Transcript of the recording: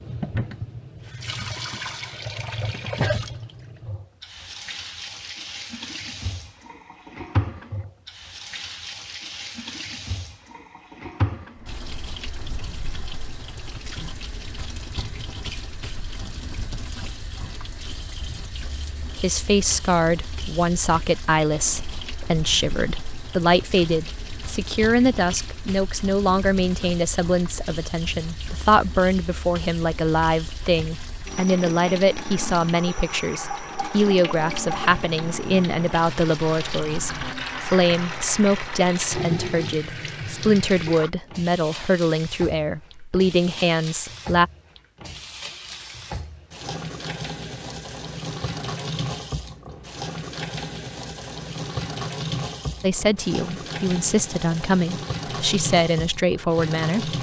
His face scarred, one socket eyeless, and shivered. The light faded. Secure in the dusk, Noakes no longer maintained a semblance of attention. The thought burned before him like a live thing, and in the light of it he saw many pictures, heliographs of happenings in and about the laboratories. Flame, smoke dense and turgid, splintered wood, metal hurtling through air, bleeding hands, They said to you, you insisted on coming, she said in a straightforward manner.